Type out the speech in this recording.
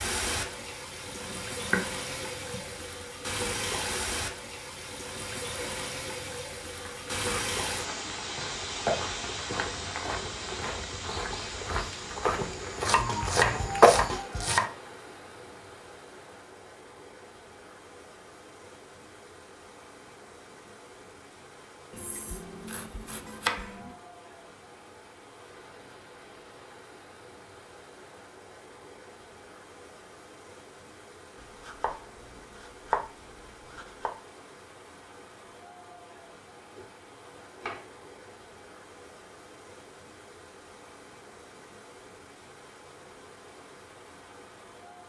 (no speech)